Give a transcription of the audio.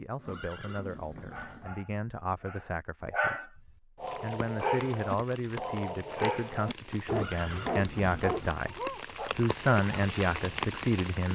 He also built another altar and began to offer the sacrifices. And when the city had already received its sacred constitution again, Antiochus died, whose son Antiochus succeeded him